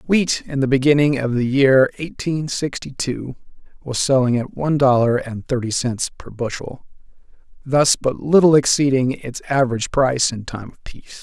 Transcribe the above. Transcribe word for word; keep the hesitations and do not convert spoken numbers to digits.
Wheat in the beginning of the year eighteen sixty-two was selling at one dollar and thirty cents per bushel, thus but little exceeding its average price in time of peace.